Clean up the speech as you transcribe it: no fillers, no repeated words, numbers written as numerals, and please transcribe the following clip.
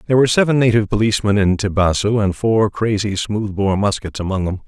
There were 7 native policemen in Tibasu and 4 crazy smoothbore muskets among them.